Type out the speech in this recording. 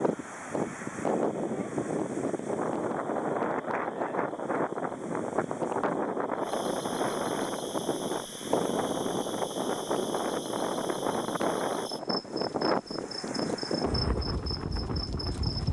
(no speech)